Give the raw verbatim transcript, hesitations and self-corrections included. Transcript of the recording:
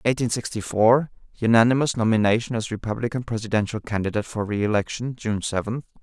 eighteen sixty-four, unanimous nomination as Republican presidential candidate for re-election, June seventh.